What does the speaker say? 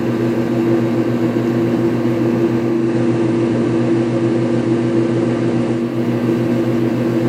(no speech)